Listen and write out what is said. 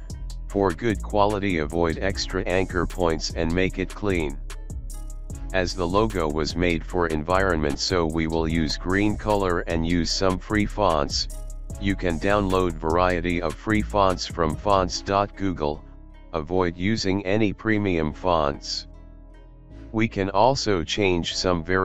For good quality, avoid extra anchor points and make it clean. As the logo was made for environment, so we will use green color and use some free fonts. You can download variety of free fonts from fonts.google, avoid using any premium fonts. We can also change some